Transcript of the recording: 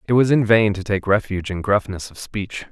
It was in vain to take refuge in gruffness of speech.